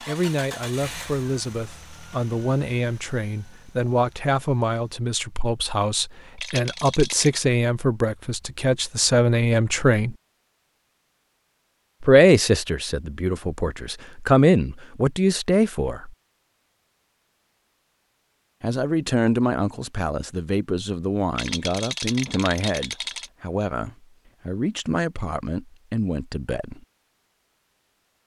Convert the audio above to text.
Every night I left for Elizabeth on the 1 a.m. train, then walked half a mile to Mr. Pope's house, and up at 6 a.m. for breakfast to catch the 7 a.m. train. "Pray, sister," said the beautiful portress, "come in. What do you stay for?" As I returned to my uncle's palace, the vapors of the wine got up into my head. However, I reached my apartment and went to bed.